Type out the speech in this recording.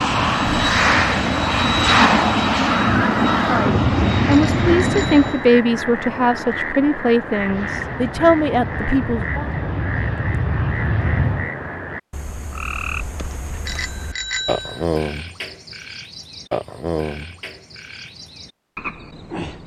and was pleased to think the babies were to have such pretty playthings. They tell me at the people's bath.